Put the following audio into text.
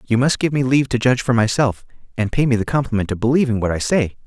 You must give me leave to judge for myself, and pay me the compliment of believing what I say.